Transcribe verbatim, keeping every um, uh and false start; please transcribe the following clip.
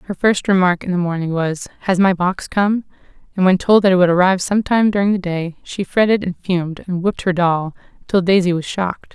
Her first remark in the morning was, "Has my box come?" And when told that it would arrive sometime during the day, she fretted and fumed and whipped her doll till Daisy was shocked.